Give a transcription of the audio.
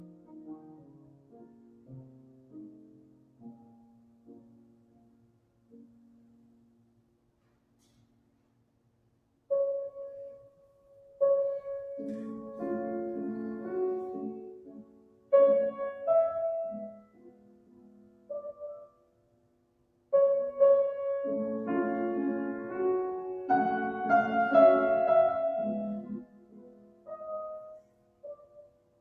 (no speech)